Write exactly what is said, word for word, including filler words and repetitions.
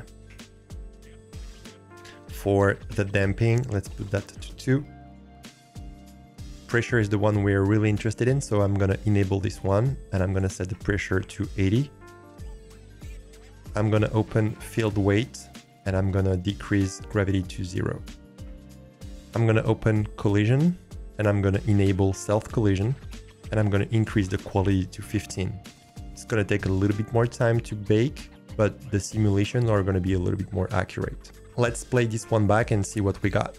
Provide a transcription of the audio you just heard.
For the damping, let's put that to two. Pressure is the one we're really interested in, so I'm gonna enable this one and I'm gonna set the pressure to eighty. I'm gonna open field weight and I'm gonna decrease gravity to zero. I'm gonna open collision and I'm gonna enable self-collision and I'm gonna increase the quality to fifteen. It's gonna take a little bit more time to bake, but the simulations are gonna be a little bit more accurate. Let's play this one back and see what we got.